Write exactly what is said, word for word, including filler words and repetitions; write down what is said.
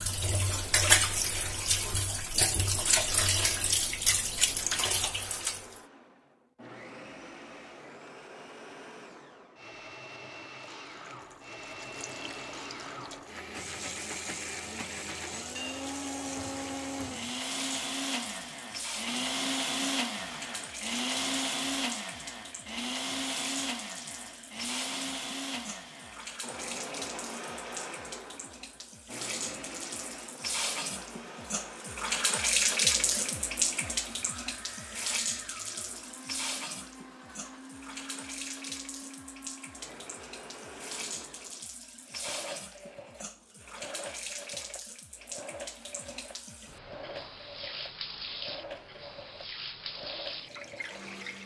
(no speech)